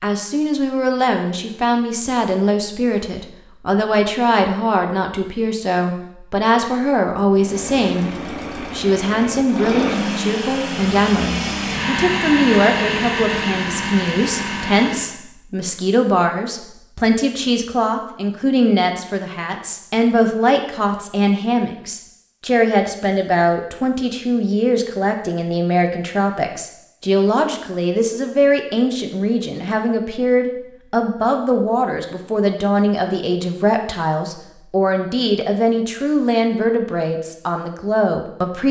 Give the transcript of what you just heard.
As soon as we were alone she found me sad and low-spirited, although I tried hard not to appear so. But as for her, always the same, she was handsome, brilliant, cheerful, and amorous. We took from New York a couple of canvas canoes, tents, mosquito bars, plenty of cheesecloth, including nets for the hats, and both light cots and hammocks. Jerry had spent about 22 years collecting in the American tropics. Geologically, this is a very ancient region, having appeared above the waters before the dawning of the age of reptiles, or indeed of any true land vertebrates on the globe.